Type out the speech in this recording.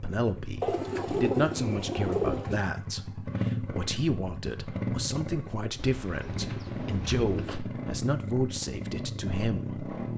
Penelope did not so much care about that. What he wanted was something quite different, and Jove has not vouchsafed it to him.